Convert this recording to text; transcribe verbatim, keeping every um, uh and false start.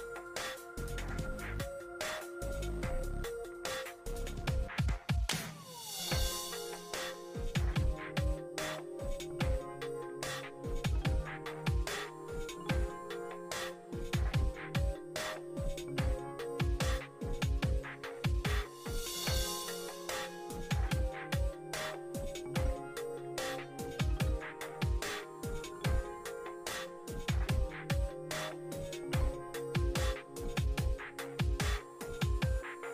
(no speech)